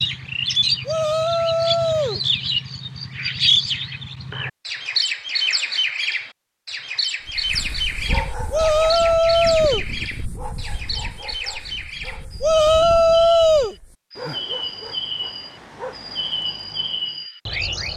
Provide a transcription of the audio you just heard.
(no speech)